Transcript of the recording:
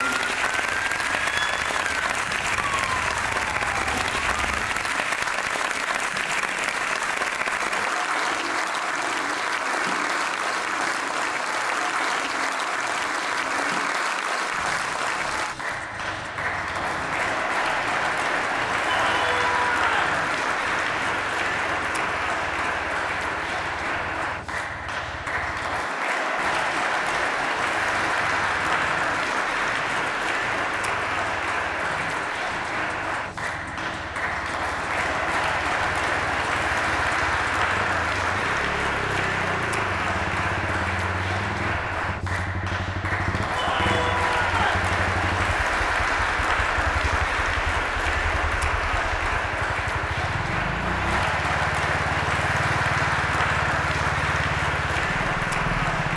(no speech)